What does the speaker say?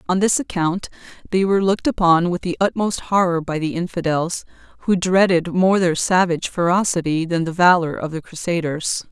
On this account, they were looked upon with the utmost horror by the infidels, who dreaded more their savage ferocity than the valor of the Crusaders.